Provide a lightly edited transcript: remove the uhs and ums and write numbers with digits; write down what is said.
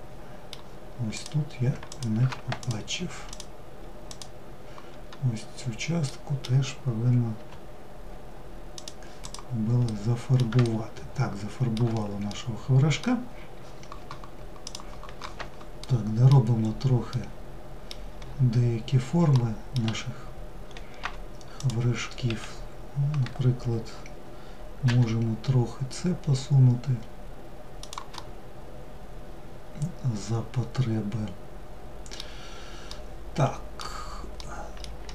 Ось тут я не побачив. Ось цю частку теж повинно було зафарбувати. Так, зафарбувало нашого хворожка. Так, доробимо трохи деякі форми наших хворожків. Наприклад, можемо трохи це посунути за потреби. Так.